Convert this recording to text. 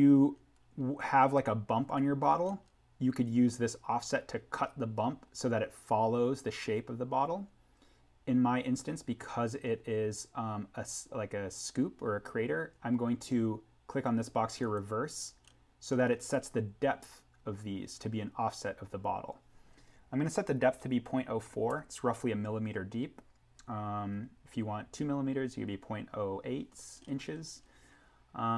you have like a bump on your bottle, you could use this offset to cut the bump so that it follows the shape of the bottle. In my instance, because it is like a scoop or a crater, I'm going to click on this box here, reverse, so that it sets the depth of these to be an offset of the bottle. I'm going to set the depth to be 0.04. It's roughly 1 millimeter deep. If you want 2 millimeters, you could be 0.08 inches.